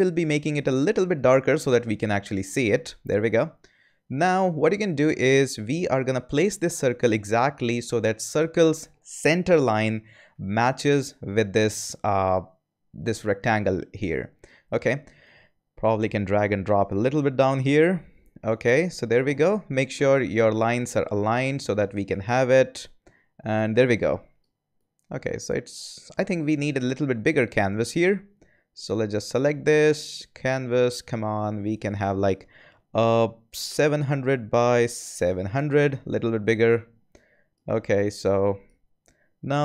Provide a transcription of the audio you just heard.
We'll be making it a little bit darker so that we can actually see it. There we go. Now what you can do is we are gonna place this circle exactly so that circle's center line matches with this this rectangle here. Okay, probably can drag and drop a little bit down here. Okay, so there we go. Make sure your lines are aligned so that we can have it. And there we go. Okay, so I think we need a little bit bigger canvas here. So let's just select this canvas. Come on, we can have like 700 by 700, a little bit bigger. Okay, so now